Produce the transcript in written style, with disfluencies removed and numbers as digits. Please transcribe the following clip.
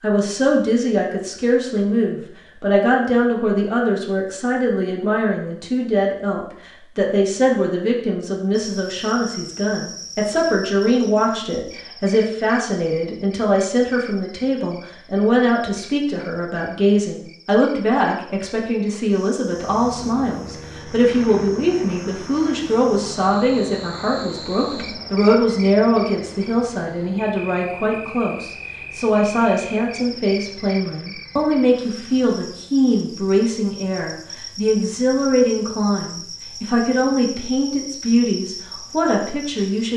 I was so dizzy I could scarcely move, but I got down to where the others were excitedly admiring the 2 dead elk that they said were the victims of Mrs. O'Shaughnessy's gun. At supper, Jerrine watched it, as if fascinated, until I sent her from the table and went out to speak to her about gazing. I looked back, expecting to see Elizabeth all smiles, but if you will believe me, the foolish girl was sobbing as if her heart was broken. The road was narrow against the hillside, and he had to ride quite close, so I saw his handsome face plainly. Only make you feel the keen, bracing air, the exhilarating climb. If I could only paint its beauties, what a picture you should